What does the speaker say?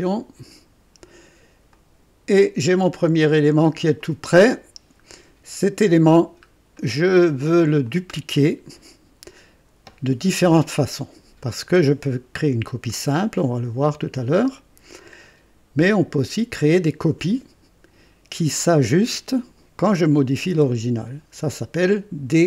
Et j'ai mon premier élément qui est tout prêt. Cet élément, je veux le dupliquer de différentes façons. Parce que je peux créer une copie simple, on va le voir tout à l'heure. Mais on peut aussi créer des copies qui s'ajustent quand je modifie l'original. Ça s'appelle des